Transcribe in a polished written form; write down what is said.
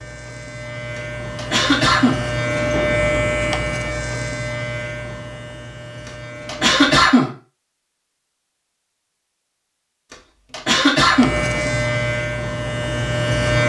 (no speech)